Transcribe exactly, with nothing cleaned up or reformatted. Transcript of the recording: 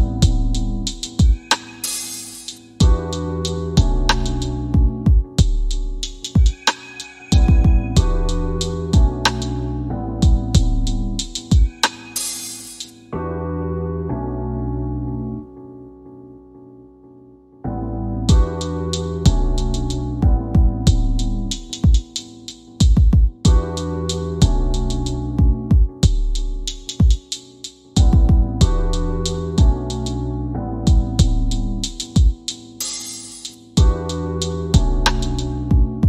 (no speech)